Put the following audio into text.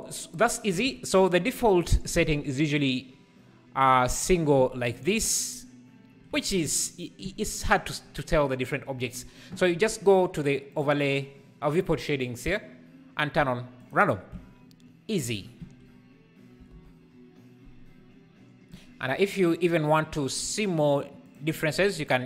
that's easy. So the default setting is usually single like this, which is, it's hard to tell the different objects. So you just go to the overlay of viewport shadings here and turn on random. Easy. And if you even want to see more differences, you can